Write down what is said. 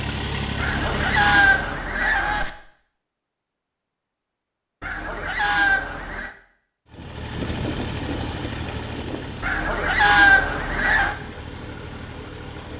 (no speech)